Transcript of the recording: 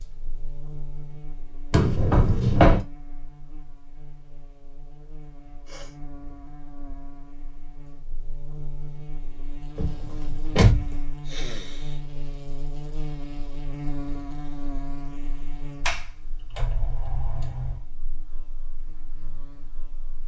(no speech)